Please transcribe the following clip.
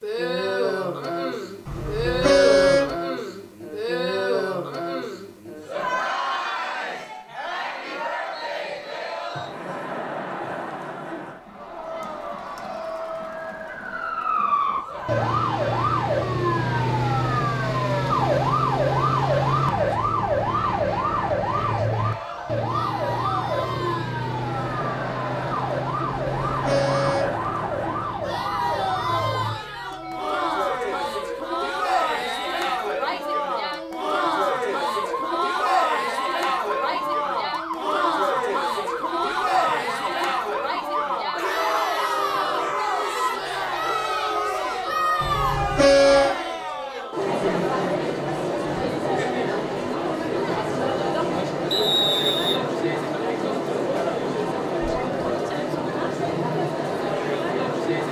Boo.